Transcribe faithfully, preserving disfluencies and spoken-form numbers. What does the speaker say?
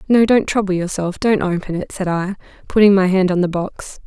"No, don't trouble yourself, don't open it," said I, putting my hand on the box.